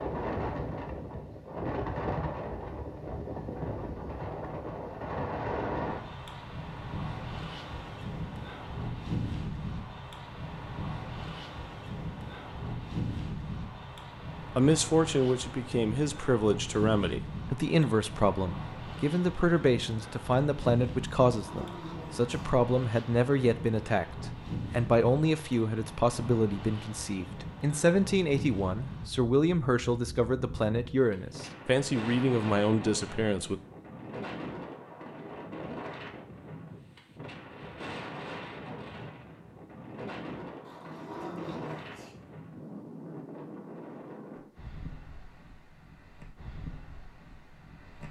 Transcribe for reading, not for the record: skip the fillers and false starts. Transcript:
A misfortune which it became his privilege to remedy. With the inverse problem, given the perturbations to find the planet which causes them, such a problem had never yet been attacked, and by only a few had its possibility been conceived. In 1781, Sir William Herschel discovered the planet Uranus. Fancy reading of my own disappearance with...